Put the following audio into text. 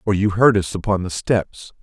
or you heard us upon the steps.